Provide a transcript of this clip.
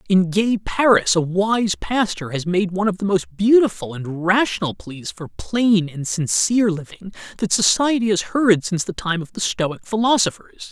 In gay Paris, a wise pastor has made one of the most beautiful and rational pleas for plain and sincere living that society has heard since the time of the Stoic philosophers.